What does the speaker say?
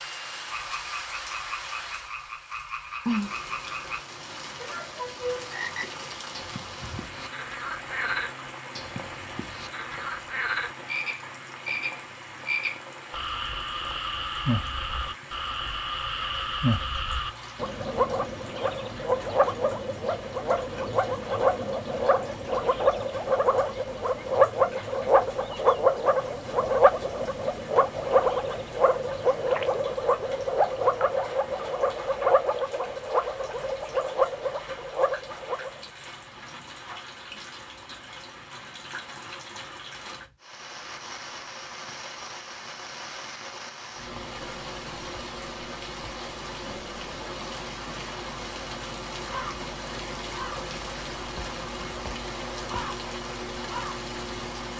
(no speech)